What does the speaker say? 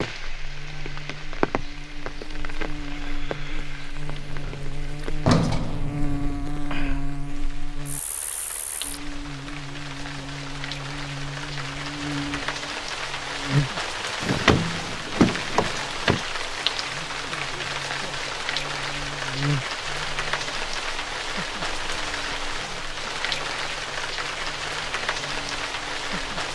(no speech)